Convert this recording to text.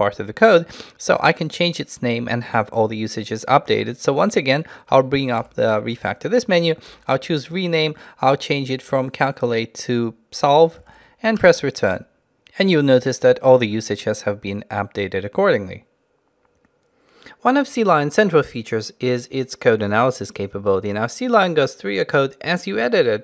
part of the code, so I can change its name and have all the usages updated. So once again, I'll bring up the refactor this menu. I'll choose rename. I'll change it from calculate to solve and press return. And you'll notice that all the usages have been updated accordingly. One of CLion's central features is its code analysis capability. Now, CLion goes through your code as you edit it